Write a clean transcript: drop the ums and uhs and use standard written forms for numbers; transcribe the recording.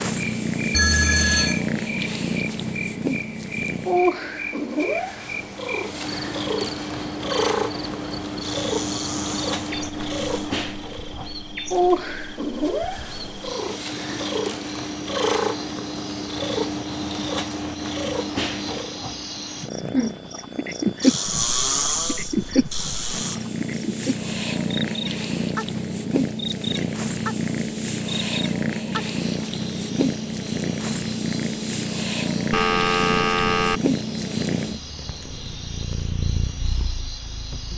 (no speech)